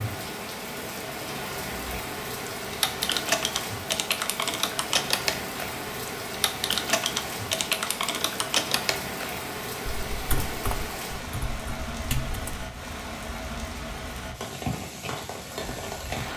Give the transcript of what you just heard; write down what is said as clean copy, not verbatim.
(no speech)